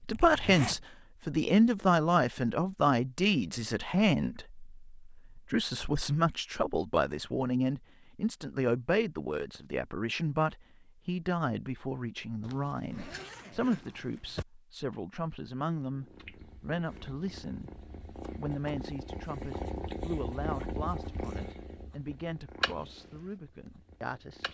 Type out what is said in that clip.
Depart hence, for the end of thy life and of thy deeds is at hand." Drusus was much troubled by this warning, and instantly obeyed the words of the apparition, but he died before reaching the Rhine. Some of the troops, several trumpeters among them, ran up to listen, when the man seized a trumpet, blew a loud blast upon it, and began to cross the Rubicon. The artist